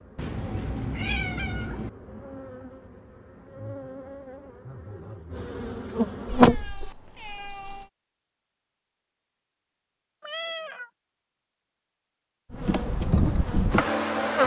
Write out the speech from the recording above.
(no speech)